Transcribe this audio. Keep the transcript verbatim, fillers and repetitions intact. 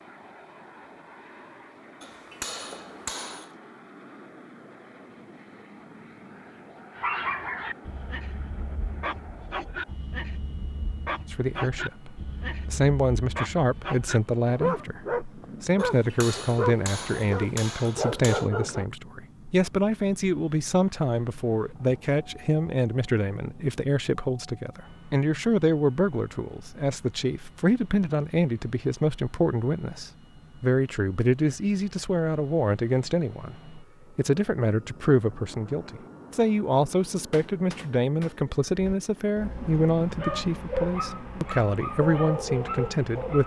It's for the airship. The same ones Mister Sharp had sent the lad after. Sam Snedeker was called in after Andy and told substantially the same story. Yes, but I fancy it will be some time before they catch him and Mister Damon if the airship holds together. And you're sure there were burglar tools? Asked the chief, for he depended on Andy to be his most important witness. Very true, but it is easy to swear out a warrant against anyone. It's a different matter to prove a person guilty. Say you also suspected Mister Damon of complicity in this affair? He went on to the chief of police. In locality, everyone seemed contented with